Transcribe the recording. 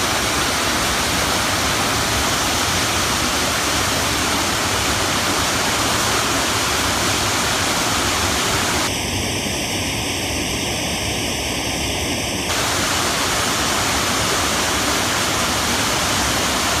(no speech)